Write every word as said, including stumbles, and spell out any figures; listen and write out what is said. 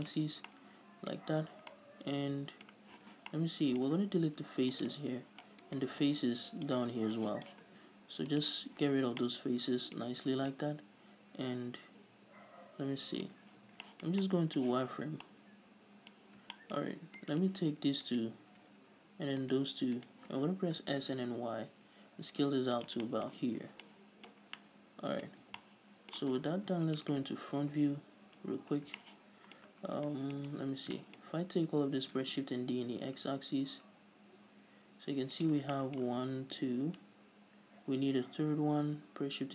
galaxies like that. And let me see, we're going to delete the faces here and the faces down here as well. So just get rid of those faces nicely like that. And let me see, I'm just going to wireframe. Alright, let me take these two and then those two. I'm going to press S and then Y and scale this out to about here. Alright, so with that done, let's go into front view real quick. Um, let me see, if I take all of this, press Shift and D in the X axis, so you can see we have one, two, we need a third one, press Shift